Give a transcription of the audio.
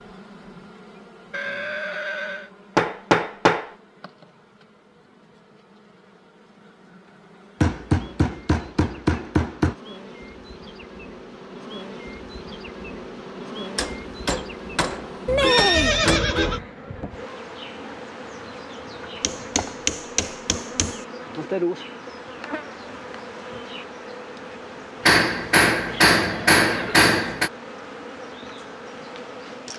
Terus